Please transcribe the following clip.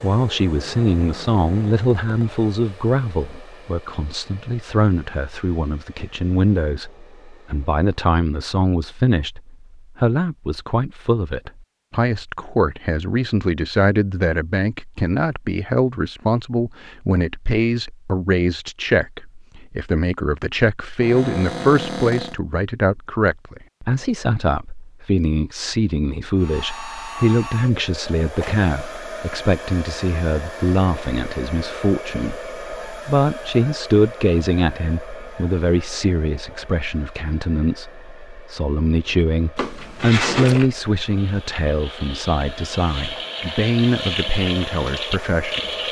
While she was singing the song, little handfuls of gravel were constantly thrown at her through one of the kitchen windows, and by the time the song was finished, her lap was quite full of it. Highest Court has recently decided that a bank cannot be held responsible when it pays a raised check, if the maker of the check failed in the first place to write it out correctly. As he sat up, feeling exceedingly foolish, he looked anxiously at the cab, expecting to see her laughing at his misfortune. But she stood gazing at him with a very serious expression of countenance, solemnly chewing and slowly swishing her tail from side to side. Bane of the paying teller's profession.